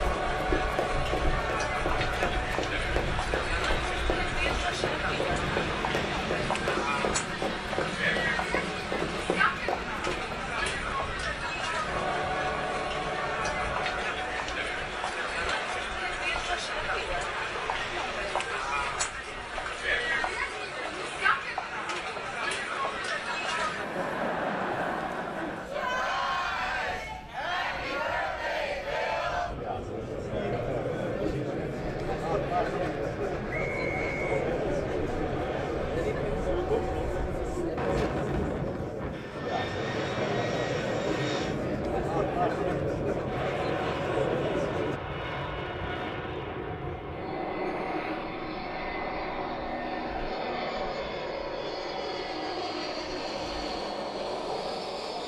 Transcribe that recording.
(no speech)